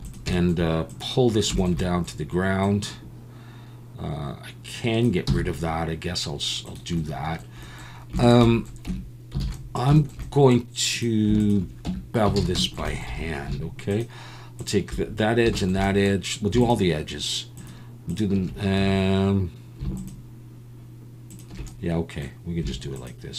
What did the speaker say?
and pull this one down to the ground. I can get rid of that. I guess I'll do that. I'm going to bevel this by hand, okay? I'll take that edge and that edge. We'll do all the edges. We'll do them. Yeah, okay. We can just do it like this.